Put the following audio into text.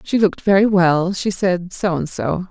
She looked very well. She said so-and-so.